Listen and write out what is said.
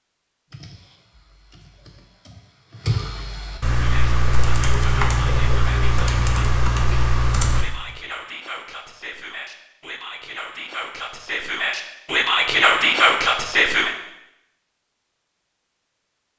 Webikino Dino Cut Sifu.